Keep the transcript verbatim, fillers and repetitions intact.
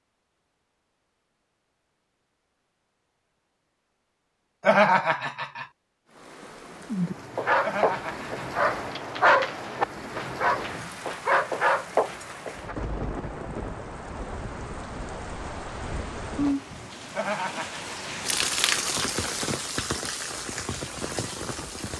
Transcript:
(no speech)